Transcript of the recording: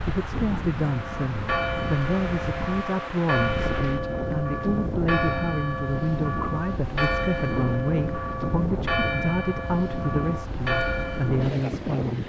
If had scarcely done so, when there was a great uproar in the street, and the old lady hurrying to the window cried that Whisker had run away, upon which Kit darted out to the rescue, and the others followed.